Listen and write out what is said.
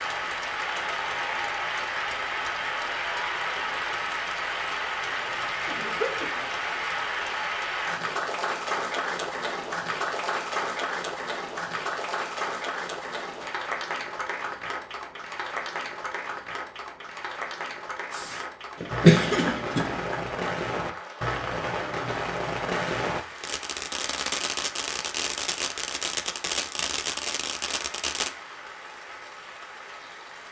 (no speech)